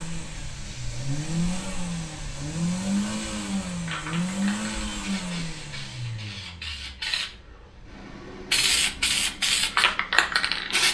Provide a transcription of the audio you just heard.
(no speech)